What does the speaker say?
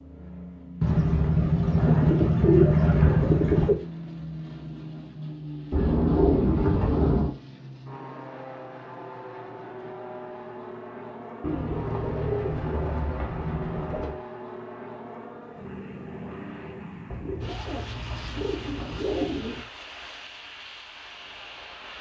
(no speech)